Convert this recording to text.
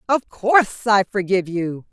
Of course I forgive you.